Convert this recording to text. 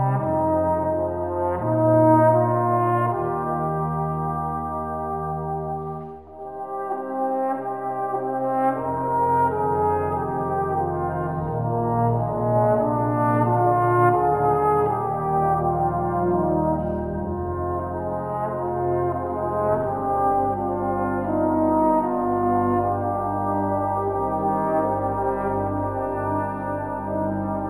(no speech)